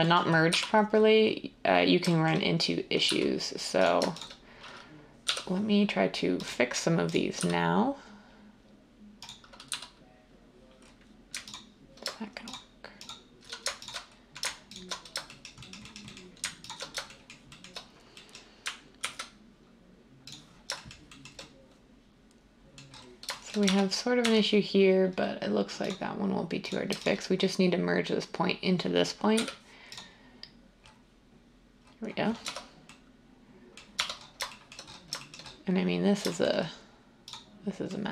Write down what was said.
not merged properly, you can run into issues. So let me try to fix some of these now. Is that gonna work? So we have sort of an issue here, but it looks like that one won't be too hard to fix. We just need to merge this point into this point. Here we go. And I mean, this is a mess.